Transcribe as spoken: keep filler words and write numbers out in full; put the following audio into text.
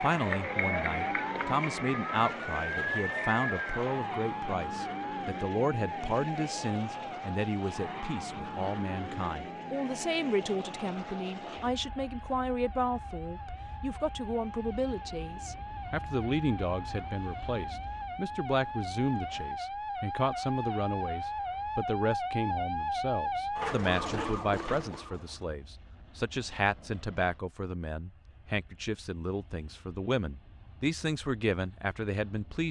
Finally, one night, Thomas made an outcry that he had found a pearl of great price, that the Lord had pardoned his sins, and that he was at peace with all mankind. All the same, retorted Campany, I should make inquiry at Barthorpe. You've got to go on probabilities. After the leading dogs had been replaced, Mister Black resumed the chase and caught some of the runaways, but the rest came home themselves. The masters would buy presents for the slaves, such as hats and tobacco for the men, handkerchiefs and little things for the women. These things were given after they had been pleased